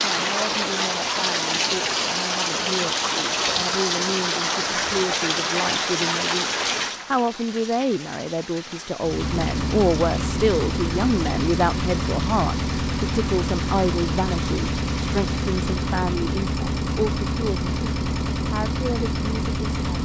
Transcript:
However, we may have balanced it, I have all the means and superfluities of life within my reach. How often do they marry their daughters to old men, or worse still, to young men without heads or heart, to tickle some idle vanity, strengthen some family interest, or secure some peace? How clear this music is, how